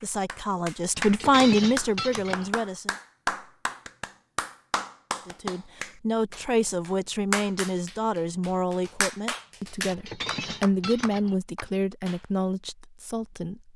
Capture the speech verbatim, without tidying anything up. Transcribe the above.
the psychologist would find in Mister Briggerland's reticent attitude no trace of which remained in his daughter's moral equipment. Together, and the good man was declared an acknowledged sultan